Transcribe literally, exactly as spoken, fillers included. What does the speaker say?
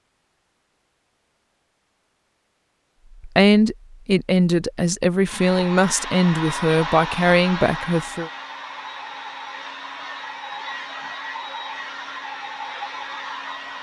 And it ended as every feeling must end with her by carrying back her thought.